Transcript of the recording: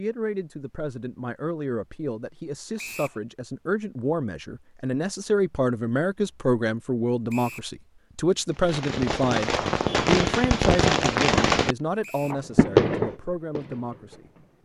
reiterated to the President my earlier appeal that he assist suffrage as an urgent war measure and a necessary part of America's program for world democracy, to which the President replied, "The enfranchisement of women is not at all necessary to a program of democracy.